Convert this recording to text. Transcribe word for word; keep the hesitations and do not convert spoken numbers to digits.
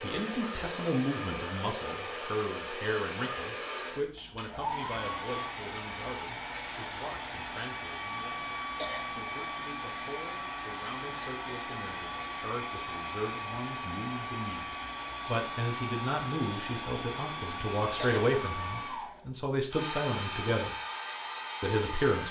The infinitesimal movement of muscle, curve, hair, and wrinkle, which, when accompanied by a voice goes unguarded, is watched and translated in language, for virtually the whole surrounding circle of humanity is charged with the reserved one's moods and needs. But as he did not move, she felt it awkward to walk straight away from him, and so they stood silently together. That his appearance